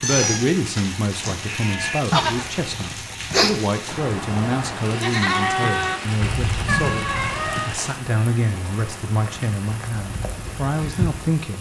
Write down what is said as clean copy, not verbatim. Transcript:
The bird that really seems most like a common sparrow is chestnut, with a white throat and mouse-coloured wings and tail, and they were solid. I sat down again and rested my chin on my hand, for I was now thinking